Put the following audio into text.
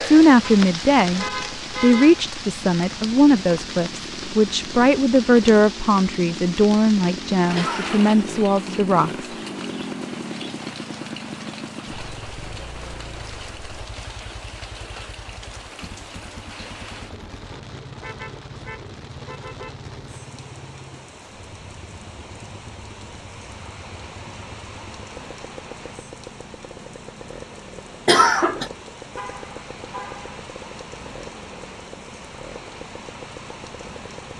Soon after midday, they reached the summit of one of those cliffs, which, bright with the verdure of palm trees, adorn like gems the tremendous walls of the rocks.